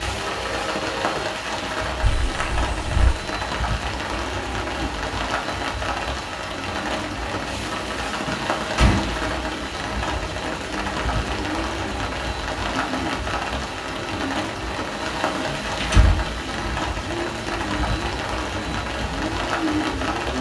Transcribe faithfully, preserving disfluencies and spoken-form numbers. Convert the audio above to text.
(no speech)